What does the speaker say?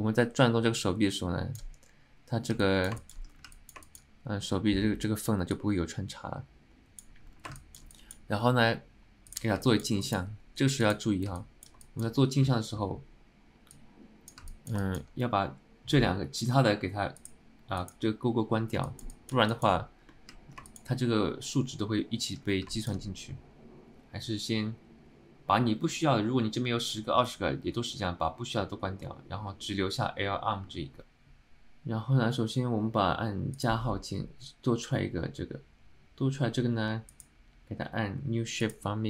我们在转动这个手臂的时候呢，它这个手臂的这个缝呢就不会有穿插了。然后呢，给它作为镜像，这个时候要注意哈，我们在做镜像的时候，要把这两个其他的给它这个勾勾关掉，不然的话，它这个数值都会一起被计算进去。还是先把你不需要的，如果你这边有10个、20个，也都是这样，把不需要的都关掉，然后只留下 L-arm 这一个。然后呢，首先我们按加号键多出来一个这个，多出来这个呢，给它按 New Shape 方面。